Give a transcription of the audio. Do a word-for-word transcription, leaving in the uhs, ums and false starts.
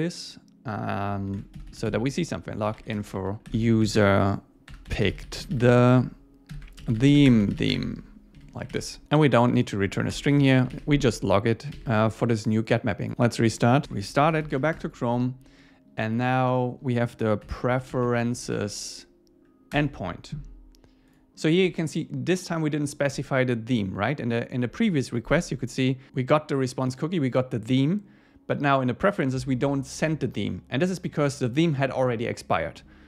this um, so that we see something like info user picked the theme theme like this. And we don't need to return a string here. We just log it uh, for this new get mapping. Let's restart. Restart it, go back to Chrome. And now we have the preferences endpoint. So here you can see this time we didn't specify the theme, right? In the, in the previous request, you could see we got the response cookie, we got the theme, but now in the preferences, we don't send the theme. And this is because the theme had already expired.